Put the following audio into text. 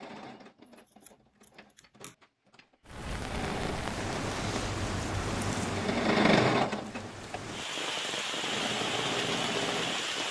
(no speech)